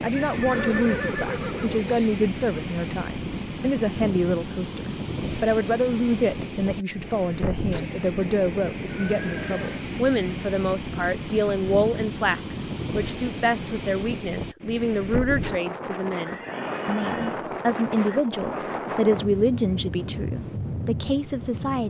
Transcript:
I do not want to lose the craft, which has done me good service in our time, and is a handy little coaster; but I would rather lose it than that you should fall into the hands of the Bordeaux rogues and get into trouble." Women, for the most part, deal in wool and flax, which suit best with their weakness, leaving the ruder trades to the men. Man, as an individual, that his religion should be true. The case of society